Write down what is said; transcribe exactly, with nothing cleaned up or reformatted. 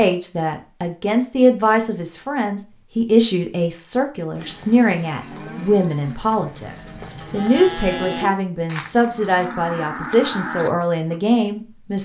that, against the advice of his friends, he issued a circular sneering at women in politics. The newspapers having been subsidized by the opposition so early in the game, Mister